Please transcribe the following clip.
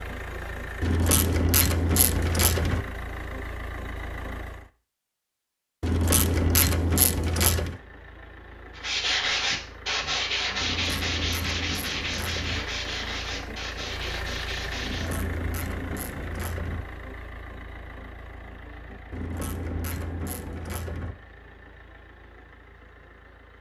(no speech)